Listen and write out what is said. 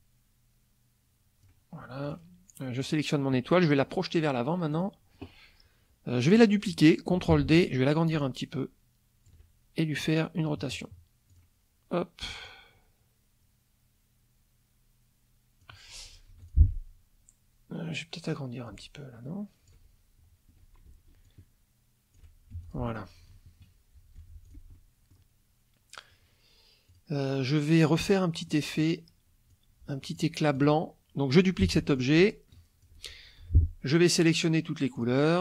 Voilà. Je sélectionne mon étoile, je vais la projeter vers l'avant maintenant. Je vais la dupliquer, CTRL D, je vais l'agrandir un petit peu et lui faire une rotation. Hop. Je vais peut-être agrandir un petit peu là, non? Voilà. Je vais refaire un petit effet, un petit éclat blanc. Donc je duplique cet objet. Je vais sélectionner toutes les couleurs.